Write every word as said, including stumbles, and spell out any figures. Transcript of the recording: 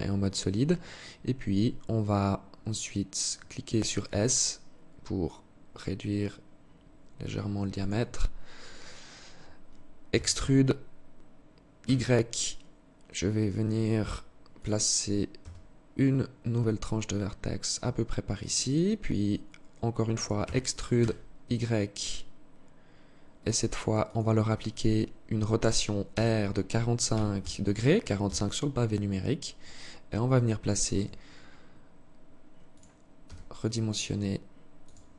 et en mode solide. Et puis on va ensuite cliquer sur S pour réduire légèrement le diamètre. Extrude Y, je vais venir placer une nouvelle tranche de vertex à peu près par ici, puis encore une fois extrude Y, et cette fois on va leur appliquer une rotation R de quarante-cinq degrés, quarante-cinq sur le pavé numérique, et on va venir placer, redimensionner